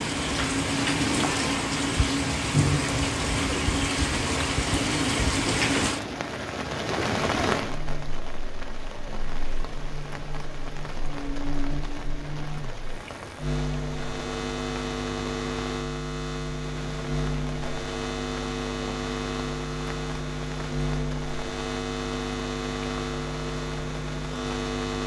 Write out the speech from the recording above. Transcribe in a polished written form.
(no speech)